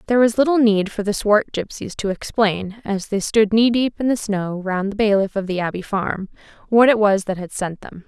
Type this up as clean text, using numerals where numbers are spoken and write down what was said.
There was little need for the swart gypsies to explain, as they stood knee-deep in the snow round the bailiff of the Abbey farm, what it was that had sent them.